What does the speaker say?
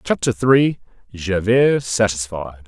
Chapter 3. Javert satisfied.